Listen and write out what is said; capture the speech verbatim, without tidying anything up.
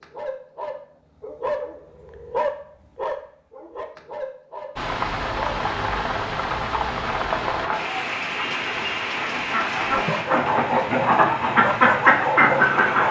(no speech)